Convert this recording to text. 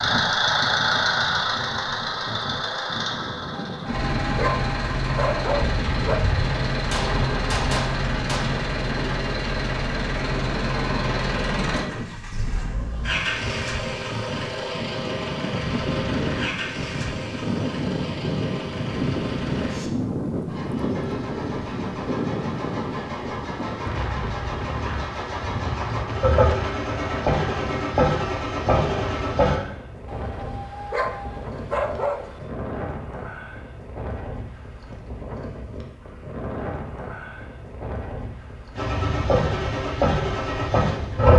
(no speech)